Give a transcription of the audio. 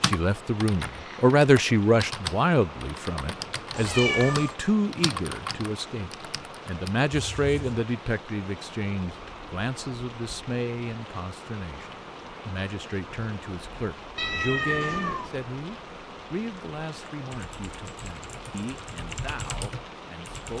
She left the room, or rather she rushed wildly from it, as though only too eager to escape, and the magistrate and the detective exchanged glances of dismay and consternation. The magistrate turned to his clerk. "Joguet," said he, "read the last 3 marks you took down. He and thou, and spoke